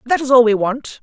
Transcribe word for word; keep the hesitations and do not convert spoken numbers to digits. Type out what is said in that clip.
That is all we want.